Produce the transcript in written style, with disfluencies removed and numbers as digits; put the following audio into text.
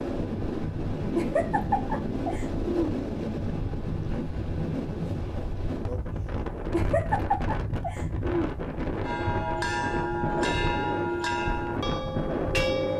(no speech)